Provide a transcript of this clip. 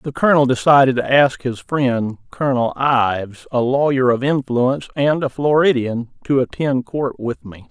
the colonel decided to ask his friend, Colonel Ives, a lawyer of influence and a Floridian, to attend court with me.